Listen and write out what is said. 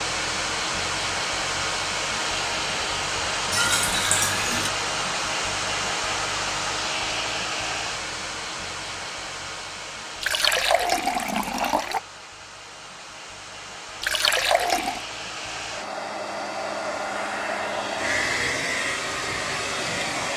(no speech)